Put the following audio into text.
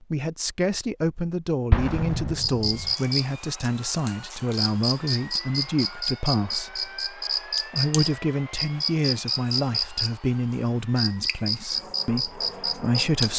We had scarcely opened the door leading into the stalls when we had to stand aside to allow Marguerite and the Duke to pass. I would have given 10 years of my life to have been in the old man's place. I should have